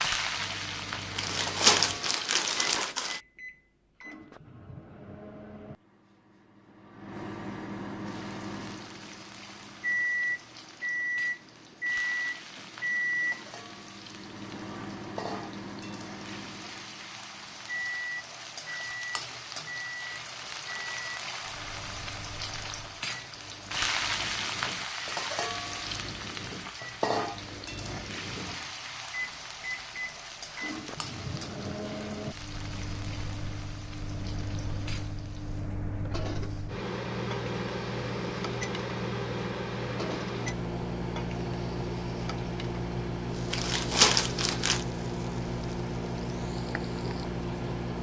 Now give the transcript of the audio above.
(no speech)